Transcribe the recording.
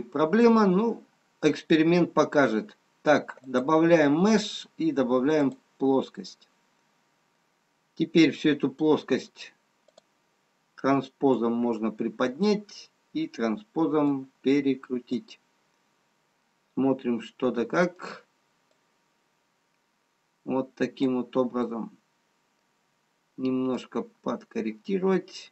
Проблема, ну, эксперимент покажет. Так, добавляем mesh и добавляем плоскость. Теперь всю эту плоскость транспозом можно приподнять и транспозом перекрутить. Смотрим, что да как. Вот таким вот образом. Немножко подкорректировать.